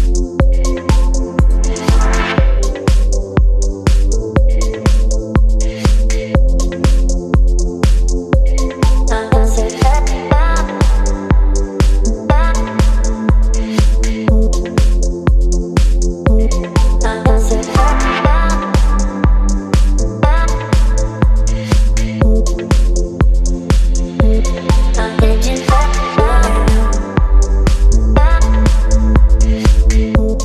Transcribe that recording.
(no speech)